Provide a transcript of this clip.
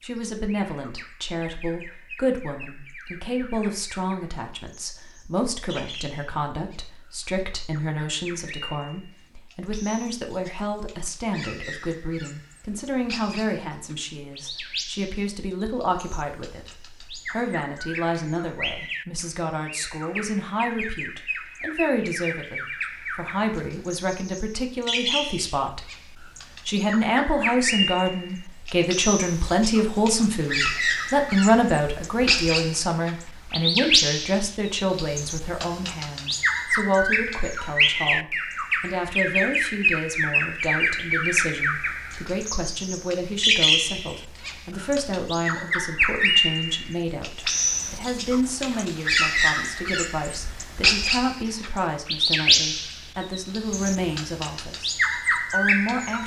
She was a benevolent, charitable, good woman, and capable of strong attachments, most correct in her conduct, strict in her notions of decorum, and with manners that were held a standard of good breeding. Considering how very handsome she is, she appears to be little occupied with it. Her vanity lies another way. Mrs. Goddard's school was in high repute, and very deservedly, for Highbury was reckoned a particularly healthy spot. She had an ample house and garden, gave the children plenty of wholesome food, let them run about a great deal in summer, and in winter dressed their chilblains with her own hands. So Walter would quit Kellynch Hall, and after a very few days more of doubt and indecision, the great question of whither he should go was settled, and the first outline of this important change made out. It has been so many years my province to give advice that you cannot be surprised, Mr. Knightley, at this little remains of office, or am more anxious